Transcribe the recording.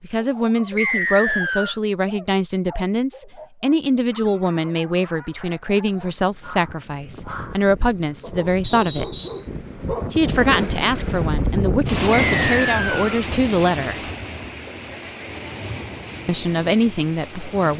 Because of women's recent growth and socially recognized independence, any individual woman may waver between a craving for self-sacrifice and a repugnance to the very thought of it. She had forgotten to ask for one, and the wicked dwarf had carried out her orders to the letter. Of anything that before